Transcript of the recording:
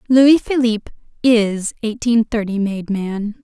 Louis-Philippe is 1830 made man.